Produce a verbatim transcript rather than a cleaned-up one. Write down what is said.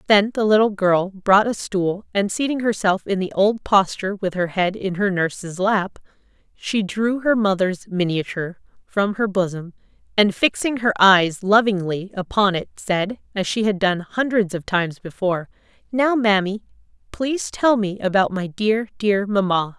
Then the little girl brought a stool, and seating herself in the old posture with her head in her nurse's lap, she drew her mother's miniature from her bosom, and fixing her eyes lovingly upon it, said, as she had done hundreds of times before, "Now, Mammy, please tell me about my dear, dear mamma."